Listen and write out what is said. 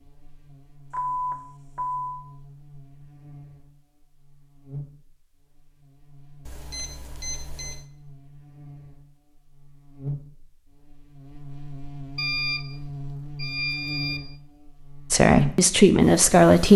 This treatment of scarlatina